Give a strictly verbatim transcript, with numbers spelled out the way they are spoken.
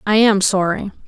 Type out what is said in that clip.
I am sorry.